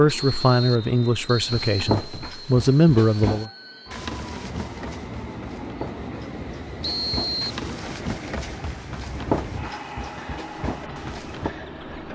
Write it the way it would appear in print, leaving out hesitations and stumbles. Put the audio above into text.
first refiner of English versification, was a member of the lower.